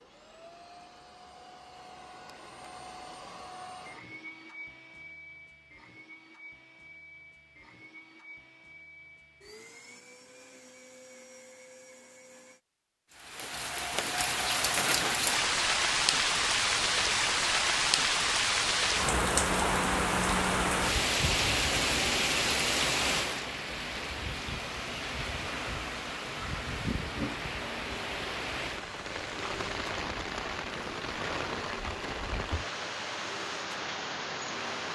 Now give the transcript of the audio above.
(no speech)